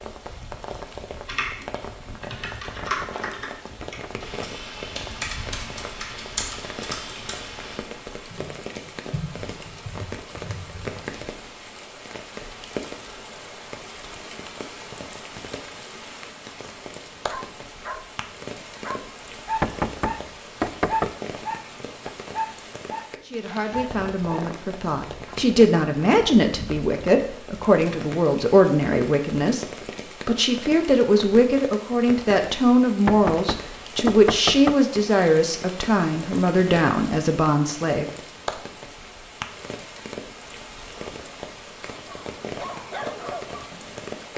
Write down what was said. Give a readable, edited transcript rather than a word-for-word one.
She had hardly found a moment for thought. She did not imagine it to be wicked, according to the world's ordinary wickedness, but she feared that it was wicked according to that tone of morals to which she was desirous of tying her mother down as a bond slave.